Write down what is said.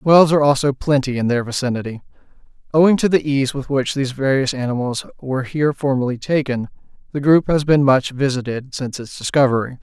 Wells are also plenty in their vicinity. Owing to the ease with which these various animals were here formerly taken, the group has been much visited since its discovery.